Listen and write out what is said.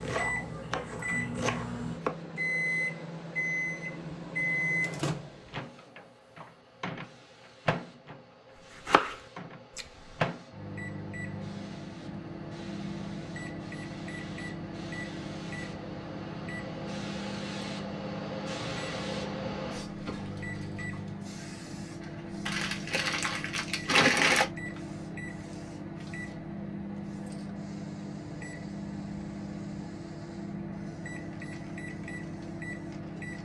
(no speech)